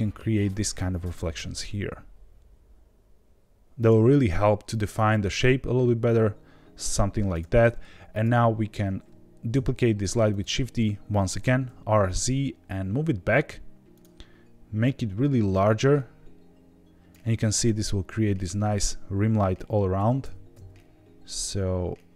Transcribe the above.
can create this kind of reflections here. That will really help to define the shape a little bit better, something like that. And now we can duplicate this light with Shift D once again, RZ, and move it back, make it really larger, and you can see this will create this nice rim light all around. So